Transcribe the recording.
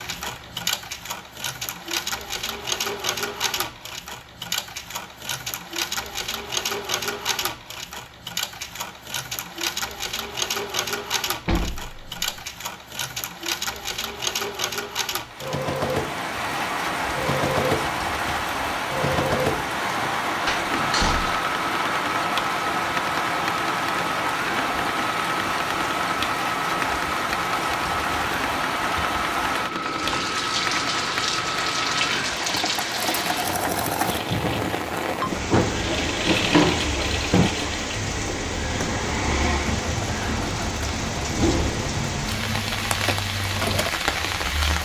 (no speech)